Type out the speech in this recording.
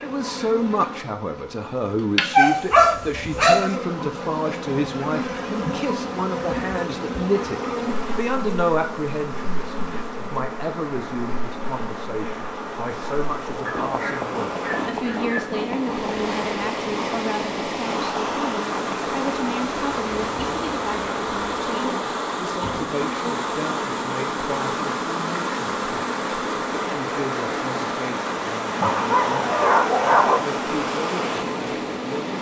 It was so much, however, to her who received it, that she turned from Defarge to his wife, and kissed one of the hands that knitted. "Be under no apprehension, Mr. Dick, of my ever resuming this conversation by so much as a passing word." A few years later Napoleon had enacted, or rather established, the rule by which a man's property was equally divided between his children. This observation was doubtless made prior to the formation of property, and being a conversation among gentlemen, I may say, that my few boys were, as it were,